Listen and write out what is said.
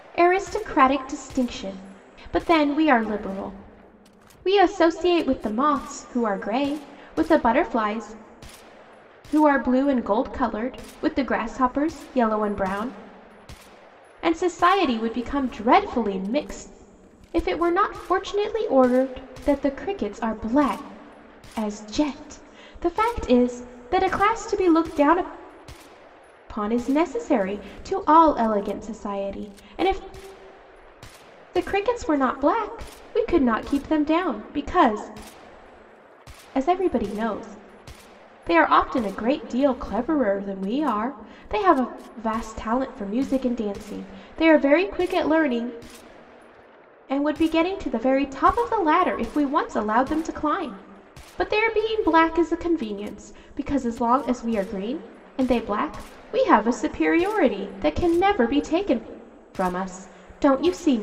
Aristocratic distinction. But then we are liberal. We associate with the moths, who are gray, with the butterflies, who are blue and gold colored, with the grasshoppers, yellow and brown. And society would become dreadfully mixed if it were not fortunately ordered that the crickets are black as jet. The fact is that a class to be looked down upon is necessary to all elegant society, and if the crickets were not black, we could not keep them down, because, as everybody knows, they are often a great deal cleverer than we are. They have a vast talent for music and dancing. They are very quick at learning and would be getting to the very top of the ladder if we once allowed them to climb. But their being black is a convenience, because as long as we are green and they black, we have a superiority that can never be taken from us. Don't you see?